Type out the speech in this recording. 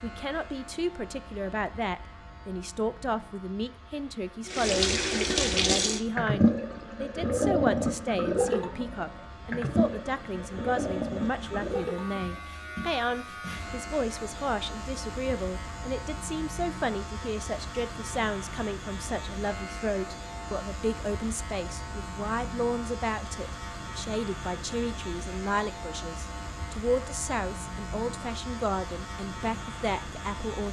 We cannot be too particular about that." Then he stalked off with the meek hen turkeys following and the children lagging behind. They did so want to stay and see the peacock, and they thought the ducklings and goslings were much luckier than they. "Hey, Aunt!" His voice was harsh and disagreeable, and it did seem so funny to hear such dreadful sounds coming from such a lovely throat. What a big open space, with wide lawns about it, shaded by cherry trees and lilac bushes. Toward the south, an old-fashioned garden, and back of that, the apple orchard.